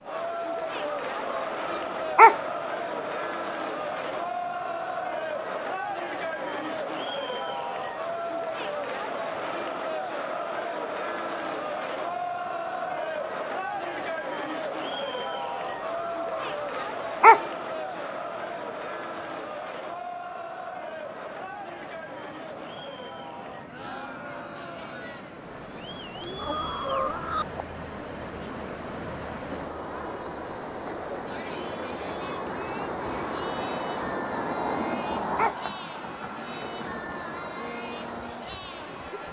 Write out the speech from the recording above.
(no speech)